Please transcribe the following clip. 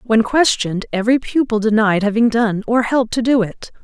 When questioned, every pupil denied having done or helped to do it.